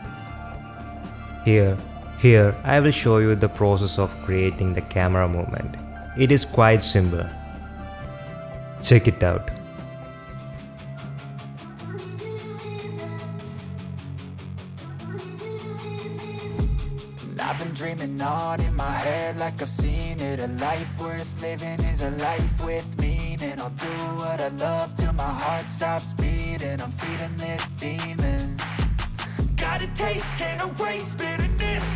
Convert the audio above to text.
Here I will show you the process of creating the camera movement. It is quite simple. Check it out. I've been dreaming on in my head like I've seen it. A life worth living is a life with meaning. I'll do what I love till my heart stops beating. I'm feeding this demon. Got a taste, can't erase bitterness.